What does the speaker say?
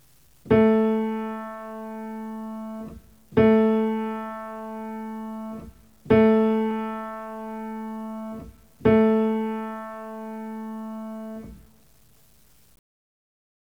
(no speech)